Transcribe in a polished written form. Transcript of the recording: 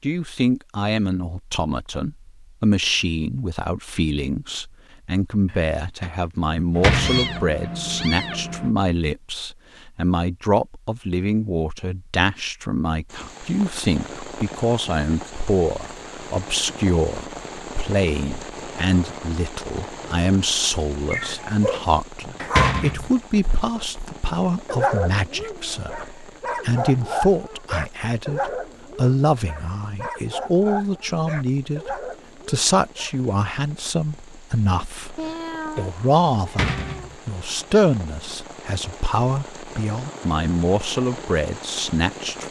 Do you think I am an automaton, a machine without feelings, and can bear to have my morsel of bread snatched from my lips and my drop of living water dashed from my cup? Do you think, because I am poor, obscure, plain, and little, I am soulless and heartless? It would be past the power of magic, sir. And in thought I added, a loving eye is all the charm needed. To such you are handsome enough, or rather, your sternness has a power beyond. My morsel of bread snatched